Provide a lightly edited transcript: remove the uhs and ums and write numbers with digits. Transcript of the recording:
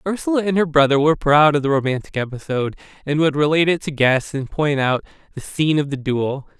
Ursula and her brother were proud of the romantic episode and would relate it to guests and point out the scene of the duel